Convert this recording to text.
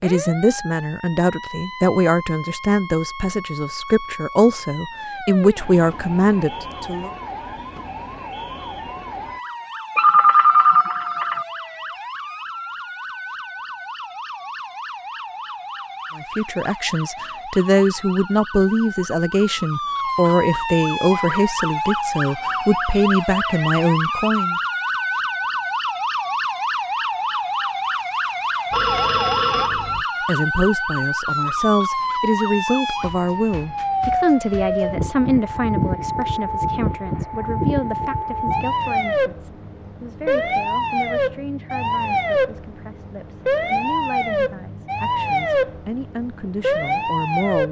It is in this manner, undoubtedly, that we are to understand those passages of Scripture also in which we are commanded to look. My future actions to those who would not believe this allegation, or if they over hastily did so, would pay me back in my own coin. As imposed by us on ourselves, it is a result of our will. He clung to the idea that some indefinable expression of his countenance would reveal the fact of his guilt or innocence. He was very pale, and there were strange hard lines about his compressed lips, and a new light in his eyes. Actions, any unconditional or immoral